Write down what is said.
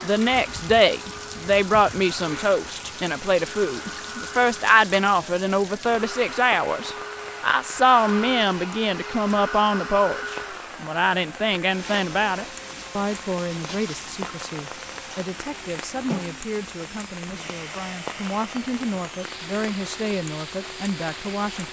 The next day, they brought me some toast and a plate of food, the first I'd been offered in over 36 hours. I saw men begin to come up on the porch, but I didn't think anything about it. 5-4 in the greatest secrecy. A detective suddenly appeared to accompany Mr. O'Brien from Washington to Norfolk, during his stay in Norfolk, and back to Washington.